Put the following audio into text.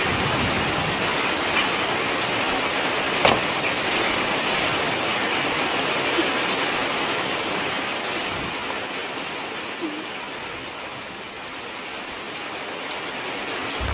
(no speech)